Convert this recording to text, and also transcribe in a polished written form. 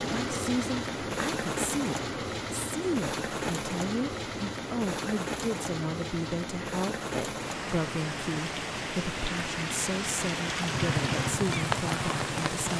But, Susan, I could see it, I tell you. And I did so want to be there to help, but, broke in Keith, with a passion so sudden and bitter that Susan fell back into